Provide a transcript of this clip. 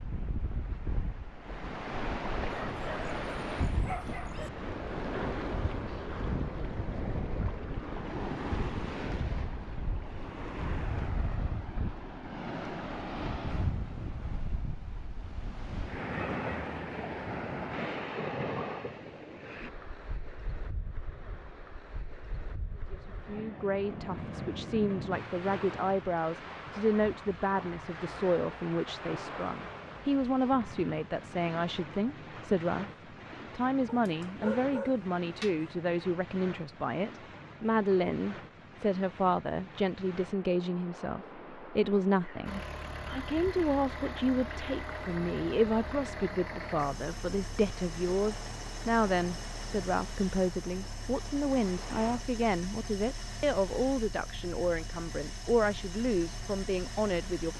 Grey tufts which seemed like the ragged eyebrows to denote the badness of the soil from which they sprung. "He was one of us who made that saying, I should think," said Ralph. "Time is money, and very good money too, to those who reckon interest by it." "Madeleine," said her father, gently disengaging himself, "it was nothing. I came to ask what you would take from me if I prospered with the father for this debt of yours." "Now then," said Ralph composedly, "what's in the wind? I ask again, what is it?" "Of all deduction or encumbrance, or I should lose from being honoured with your